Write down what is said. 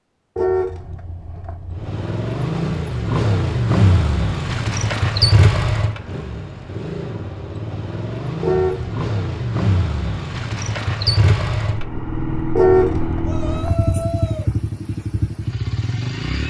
(no speech)